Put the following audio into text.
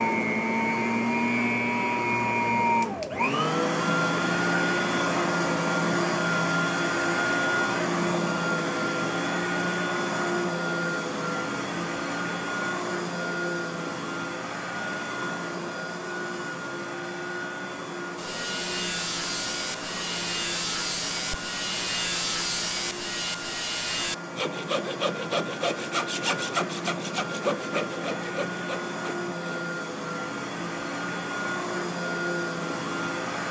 (no speech)